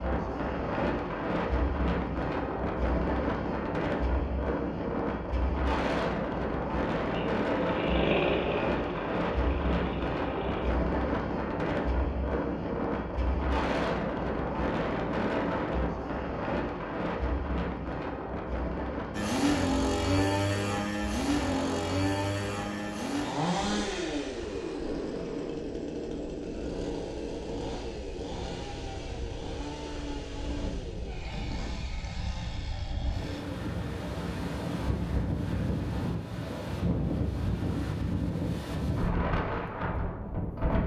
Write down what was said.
(no speech)